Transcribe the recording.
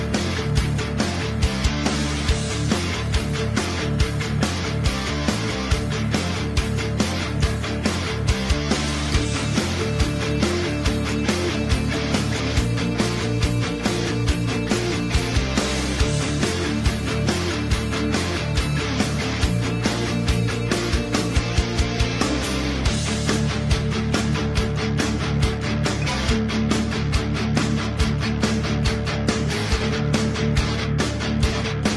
(no speech)